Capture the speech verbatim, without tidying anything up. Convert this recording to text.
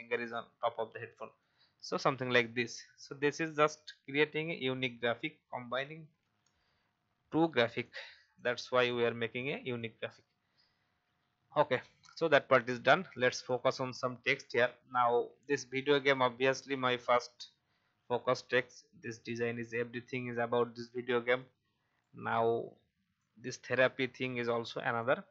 finger is on top of the headphone. So something like this. So this is just creating a unique graphic, combining two graphic. That's why we are making a unique graphic. Okay, so that part is done. Let's focus on some text here. Now this video game, obviously my first focus text. This design is everything is about this video game. Now this therapy thing is also another